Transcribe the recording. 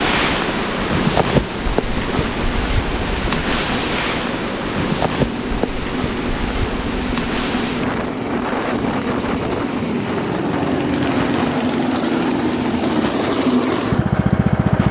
(no speech)